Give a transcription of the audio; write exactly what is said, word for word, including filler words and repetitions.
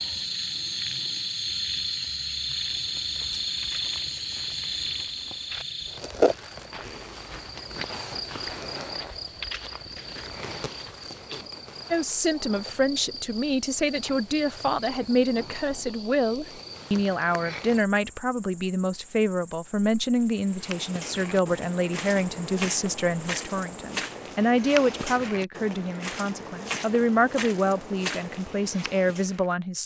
No symptom of friendship to me to say that your dear father had made an accursed will. The genial hour of dinner might probably be the most favourable for mentioning the invitation of Sir Gilbert and Lady Harrington to his sister and Miss Torrington, an idea which probably occurred to him in consequence of the remarkably well-pleased and complacent air visible on his